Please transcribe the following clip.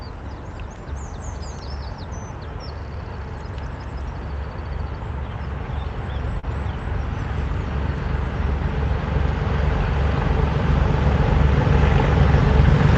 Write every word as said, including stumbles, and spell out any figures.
(no speech)